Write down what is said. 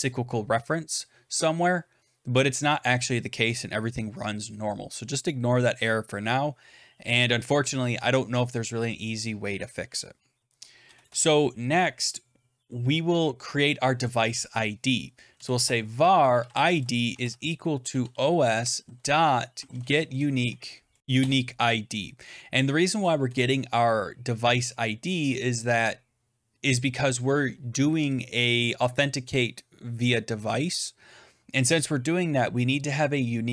cyclical reference somewhere, but it's not actually the case and everything runs normal. So just ignore that error for now. And unfortunately, I don't know if there's really an easy way to fix it. So next, we will create our device ID. So we'll say var ID is equal to os.getUnique ID. And the reason why we're getting our device ID is because we're doing a authenticate via device. And since we're doing that, we need to have a unique